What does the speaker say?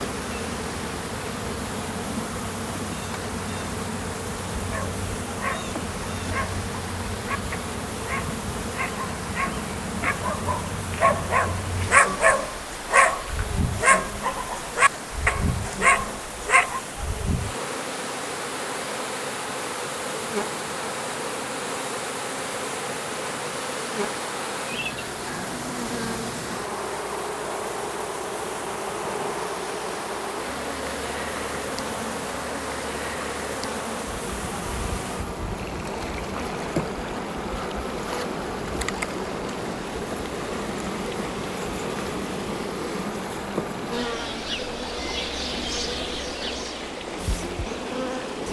(no speech)